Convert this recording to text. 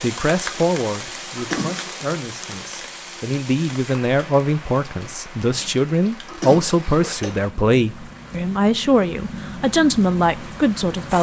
She pressed forward with much earnestness, and indeed with an air of importance. Those children also pursued their play. I assure you, a gentlemanlike, good sort of fellow.